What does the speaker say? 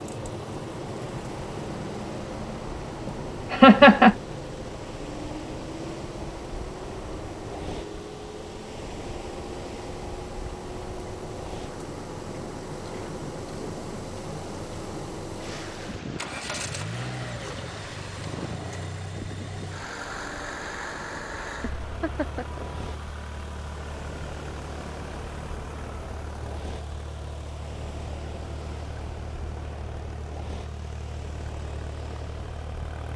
(no speech)